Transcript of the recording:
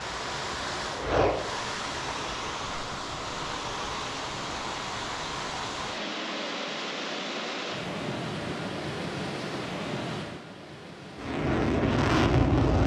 (no speech)